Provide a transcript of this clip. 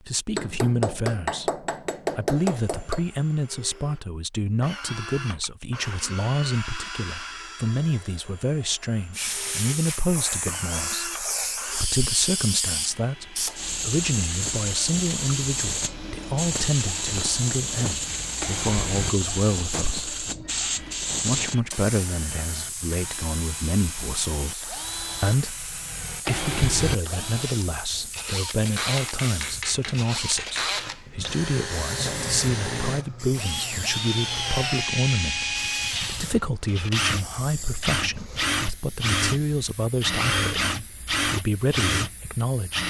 To speak of human affairs, I believe that the preeminence of Sparta was due not to the goodness of each of its laws in particular, for many of these were very strange and even opposed to good morals, but to the circumstance that, originated by a single individual, they all tended to a single end. Therefore all goes well with us. Much better than it has late gone with many poor souls. And, if we consider that nevertheless there have been at all times certain officers whose duty it was to see that private buildings contributed to public ornament, the difficulty of reaching high perfection with but the materials of others to operate will be readily acknowledged.